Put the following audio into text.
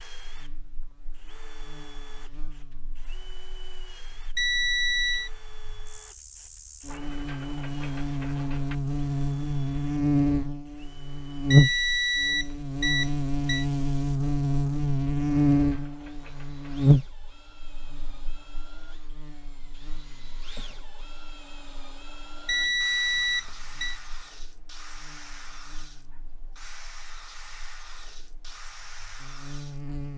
(no speech)